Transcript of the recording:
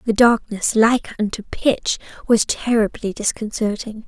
The darkness, like unto pitch, was terribly disconcerting.